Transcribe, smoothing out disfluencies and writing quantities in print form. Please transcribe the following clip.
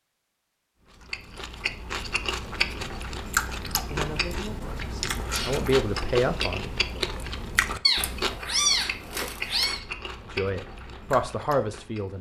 I won't be able to pay up on it. Enjoy it. Across the harvest field